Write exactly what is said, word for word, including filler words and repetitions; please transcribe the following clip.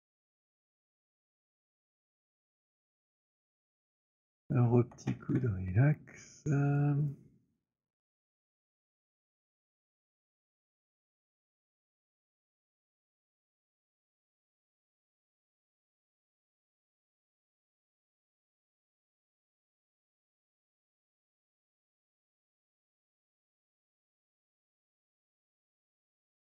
Un petit coup de relax.